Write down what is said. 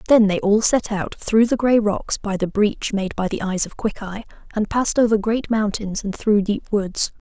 Then they all set out through the grey rocks by the breach made by the eyes of Quickeye, and passed over great mountains and through deep woods.